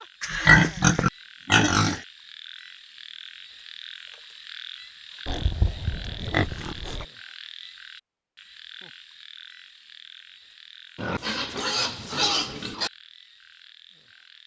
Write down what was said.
(no speech)